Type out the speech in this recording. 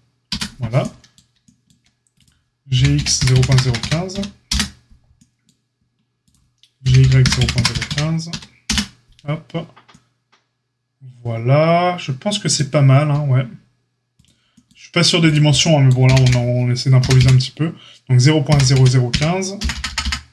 Voilà. GX 0.015. GY 0.015. Hop. Voilà. Je pense que c'est pas mal, hein, ouais. Je suis pas sûr des dimensions, hein, mais bon, là, on essaie d'improviser un petit peu. Donc 0.0015.